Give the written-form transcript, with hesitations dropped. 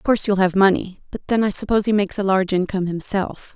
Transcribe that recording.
Of course you'll have money, but then I suppose he makes a large income himself.